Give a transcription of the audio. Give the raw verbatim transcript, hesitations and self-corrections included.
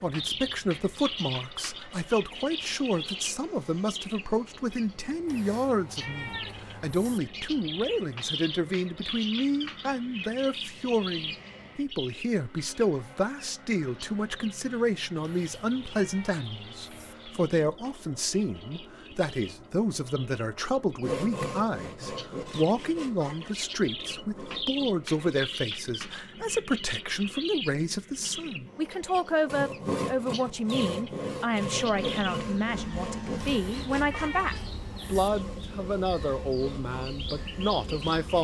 On inspection of the footmarks, I felt quite sure that some of them must have approached within ten yards of me, and only two railings had intervened between me and their fury. People here bestow a vast deal too much consideration on these unpleasant animals, for they are often seen, that is, those of them that are troubled with weak eyes, walking along the streets with boards over their faces as a protection from the rays of the sun. We can talk over over what you mean. I am sure I cannot imagine what it could be when I come back. Blood of another old man, but not of my father.